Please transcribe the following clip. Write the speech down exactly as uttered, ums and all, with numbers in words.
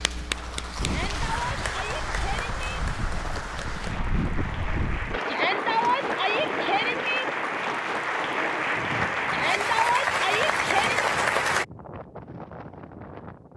(no speech)